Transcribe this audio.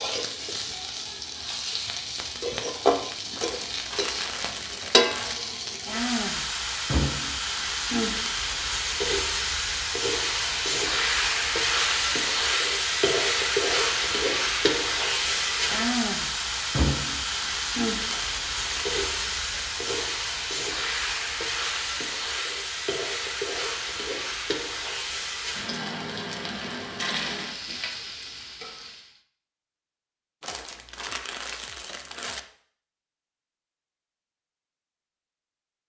(no speech)